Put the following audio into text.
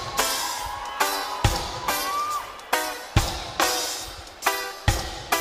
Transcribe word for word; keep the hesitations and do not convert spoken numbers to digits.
(no speech)